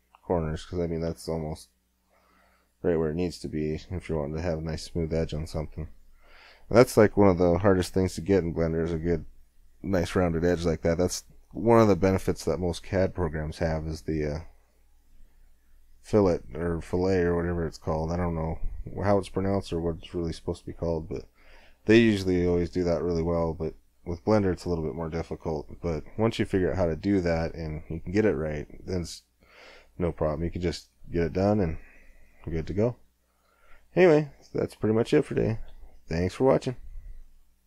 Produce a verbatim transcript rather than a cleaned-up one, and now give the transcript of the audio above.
corners, because I mean that's almost right where it needs to be if you want to have a nice smooth edge on something. And that's like one of the hardest things to get in Blender, is a good nice rounded edge like that. That's one of the benefits that most C A D programs have, is the uh, fillet or fillet or whatever it's called. I don't know how it's pronounced or what it's really supposed to be called, but they usually always do that really well. But with Blender it's a little bit more difficult. But once you figure out how to do that and you can get it right, then it's no problem. You can just get it done and you're good to go. Anyway, that's pretty much it for today. Thanks for watching.